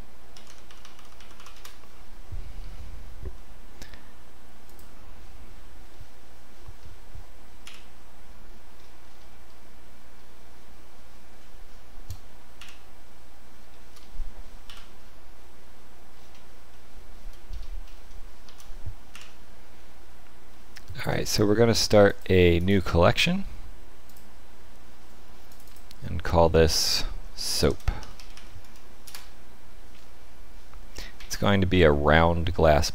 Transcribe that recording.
Alright, so we're going to start a new collection and call this soap. It's going to be a round glass